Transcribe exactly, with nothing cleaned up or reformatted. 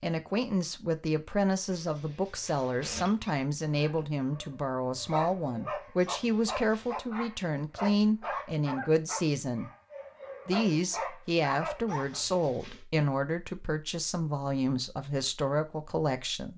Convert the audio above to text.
An acquaintance with the apprentices of the booksellers sometimes enabled him to borrow a small one, which he was careful to return clean and in good season. These he afterwards sold in order to purchase some volumes of historical collection.